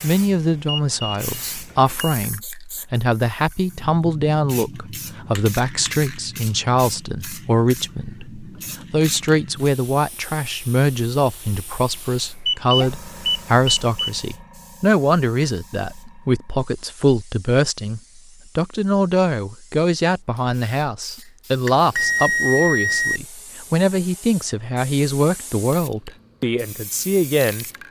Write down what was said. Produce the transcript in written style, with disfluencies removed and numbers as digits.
Many of the domiciles are frame and have the happy tumble-down look of the back streets in Charleston or Richmond, those streets where the white trash merges off into prosperous, coloured aristocracy. No wonder is it that, with pockets full to bursting, Dr. Nordau goes out behind the house and laughs uproariously whenever he thinks of how he has worked the world. And could see again